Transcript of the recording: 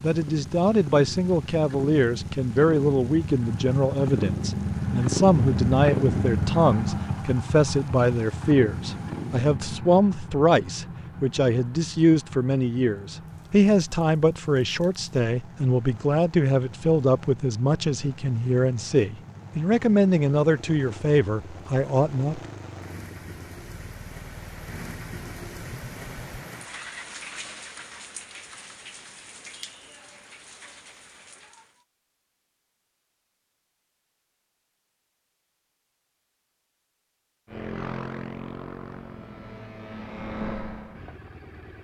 That it is doubted by single cavaliers can very little weaken the general evidence, and some who deny it with their tongues confess it by their fears. I have swum thrice, which I had disused for many years. He has time but for a short stay, and will be glad to have it filled up with as much as he can hear and see. In recommending another to your favor, I ought not.